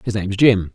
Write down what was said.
His name's Jim.